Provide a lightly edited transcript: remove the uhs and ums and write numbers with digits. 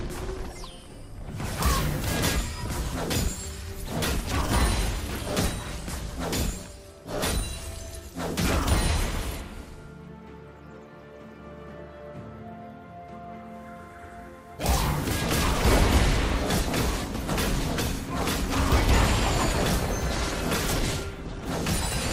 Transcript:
(no speech)